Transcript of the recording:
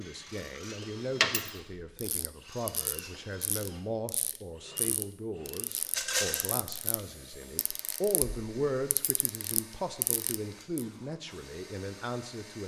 this game, and you know the difficulty of thinking of a proverb which has no moss or stable doors or glass houses in it, all of them words which it is impossible to include naturally in an answer to